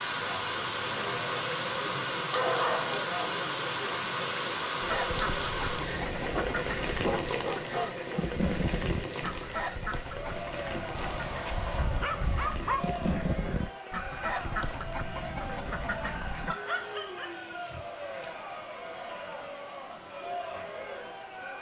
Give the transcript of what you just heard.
(no speech)